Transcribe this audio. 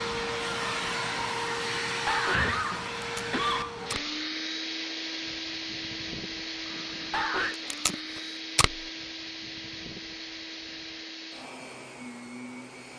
(no speech)